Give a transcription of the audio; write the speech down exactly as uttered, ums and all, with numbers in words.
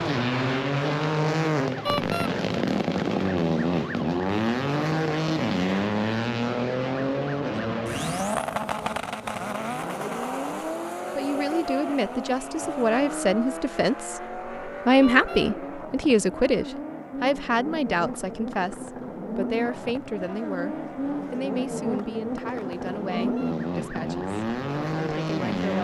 But you really do admit the justice of what I have said in his defense? I am happy, and he is acquitted. I have had my doubts, I confess, but they are fainter than they were, and they may soon be entirely done away. Dispatches. Taken my farewell.